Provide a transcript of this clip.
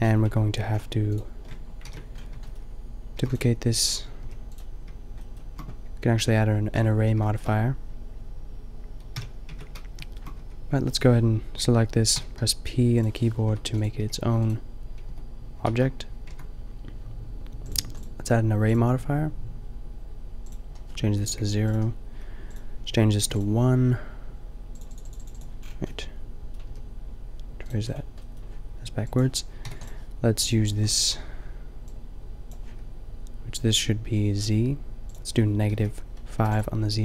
And we're going to have to duplicate this. We can actually add an array modifier. But let's go ahead and select this, press P on the keyboard to make it its own object. Let's add an array modifier. Change this to 0. Let's change this to 1. Right. Where's that? That's backwards. Let's use this, which this should be Z. Let's do -5 on the Z